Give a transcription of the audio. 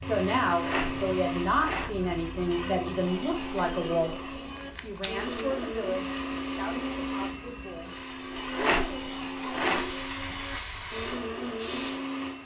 So now, though he had not seen anything that even looked like a wolf, he ran toward the village, shouting at the top of his voice.